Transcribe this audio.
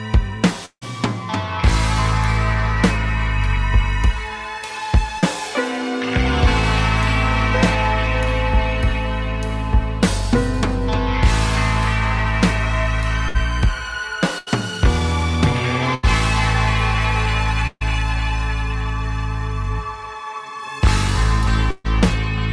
(no speech)